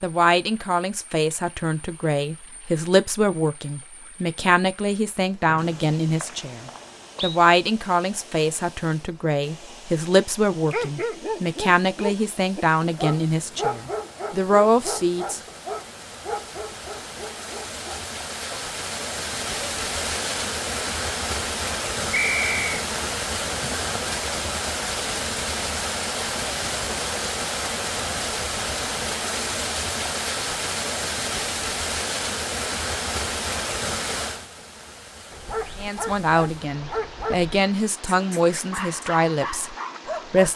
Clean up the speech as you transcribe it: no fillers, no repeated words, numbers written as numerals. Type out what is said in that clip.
The white in Carling's face had turned to grey. His lips were working. Mechanically he sank down again in his chair. The white in Carling's face had turned to grey. His lips were working. Mechanically he sank down again in his chair. The row of seats hands went out again. Again his tongue moistened his dry lips.